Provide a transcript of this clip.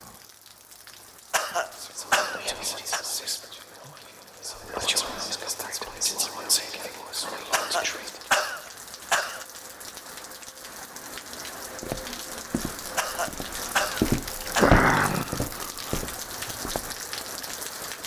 (no speech)